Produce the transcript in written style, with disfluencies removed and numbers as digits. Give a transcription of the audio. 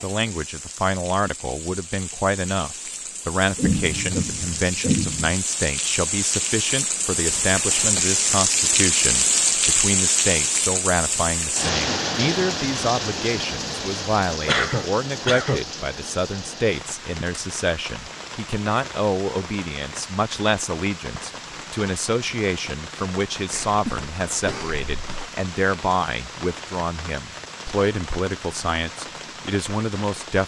The language of the final article would have been quite enough. The ratification of the conventions of 9 states shall be sufficient for the establishment of this Constitution between the states so ratifying the same. Neither of these obligations was violated or neglected by the Southern states in their secession. He cannot owe obedience, much less allegiance, to an association from which his sovereign has separated and thereby withdrawn him. Employed in political science, it is one of the most definite